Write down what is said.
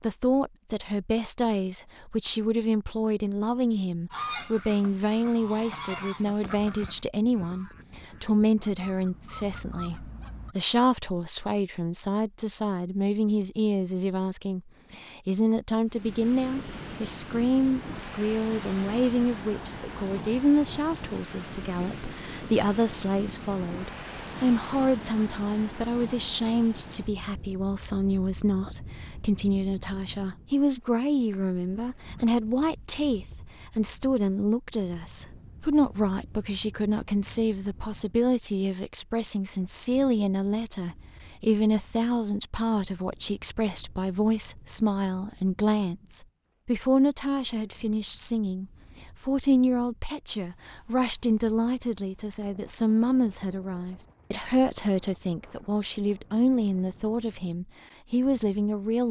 The thought that her best days, which she would have employed in loving him, were being vainly wasted with no advantage to anyone, tormented her incessantly. The shaft horse swayed from side to side, moving his ears as if asking, "Isn't it time to begin now?" with screams, squeals, and waving of whips that caused even the shaft horses to gallop. The other sleighs followed. "I am horrid sometimes, but I was ashamed to be happy while Sónya was not," continued Natásha. "He was grey, you remember, and had white teeth, and stood and looked at us." She could not write because she could not conceive the possibility of expressing sincerely in a letter even 1,000th part of what she expressed by voice, smile, and glance. Before Natásha had finished singing, 14-year-old Pétya rushed in delightedly to say that some mummers had arrived. It hurt her to think that while she lived only in the thought of him, he was living a real